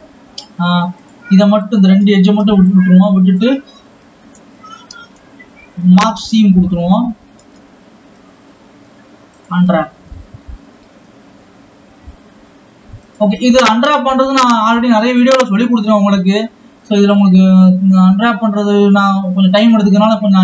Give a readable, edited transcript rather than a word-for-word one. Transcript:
இதை மட்டும் இந்த 2 எட்ஜை மட்டும் விட்டுருவோம். விட்டுட்டு மார்க் சீம் கொடுத்துருவோம். அன்ராப். ஓகே, இது அன்ராப் பண்றது நான் ஆல்ரெடி நிறைய வீடியோவில் சொல்லி கொடுத்துருவேன் உங்களுக்கு. ஸோ இதில் உங்களுக்கு அன்ராப் பண்ணுறது நான் கொஞ்சம் டைம் எடுத்துக்கிறனால கொஞ்சம்